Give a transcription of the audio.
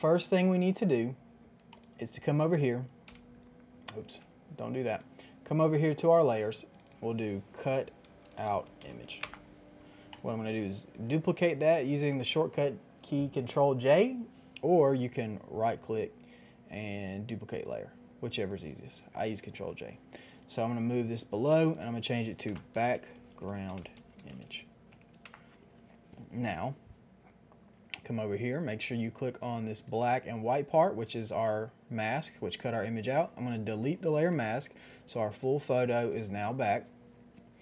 first thing we need to do is to come over here. Oops, don't do that. Come over here to our layers. We'll do cut out image. What I'm going to do is duplicate that using the shortcut key Control-J, or you can right click and duplicate layer, whichever is easiest. I use Control-J. So I'm going to move this below and I'm going to change it to background image. Now, come over here, make sure you click on this black and white part, which is our mask, which cut our image out. I'm going to delete the layer mask, so our full photo is now back.